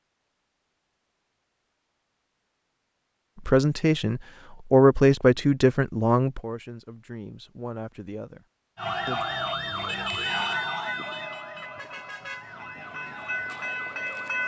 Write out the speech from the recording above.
presentation, or replaced by two different long portions of dreams, one after the other.